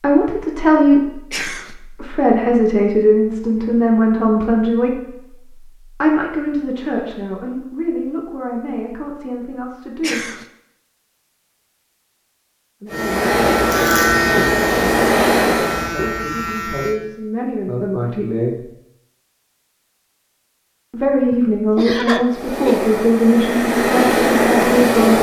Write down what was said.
I wanted to tell you... Fred hesitated an instant and then went on plungingly. I might go into the church now, and really, look where I may, I can't see anything else to do. Many another matinee. Very evening on which I once before fulfilled the mission of